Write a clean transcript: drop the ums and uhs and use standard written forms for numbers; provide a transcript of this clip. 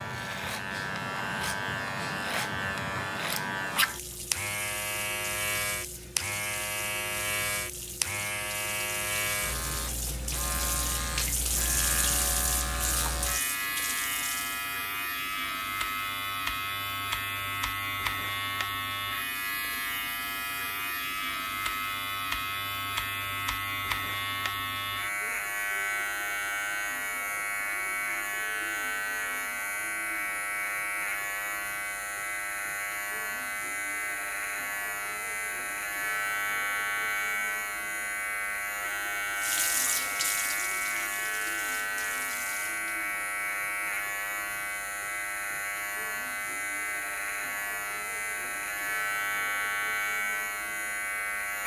(no speech)